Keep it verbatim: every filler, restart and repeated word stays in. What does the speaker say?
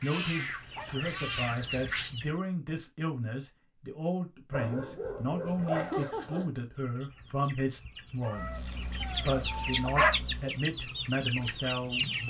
noticed to her surprise that during this illness the old prince not only excluded her from his throne, but did not admit Mademoiselle